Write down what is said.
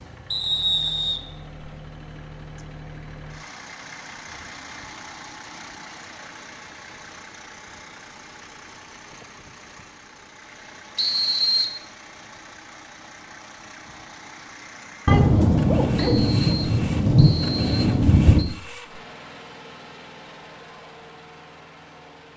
(no speech)